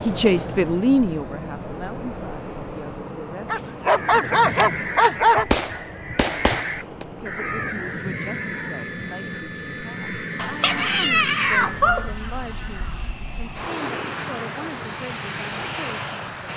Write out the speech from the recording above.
He chased Fidolini over half the mountainside while the others were resting. Because it refused to adjust itself nicely to the path. I am extremely sorry for the enlargement, and seeing that the foot of one of the bridges on the hill is not very